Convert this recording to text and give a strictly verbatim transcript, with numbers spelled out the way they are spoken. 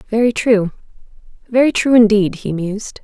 Very true. Very true indeed, he mused.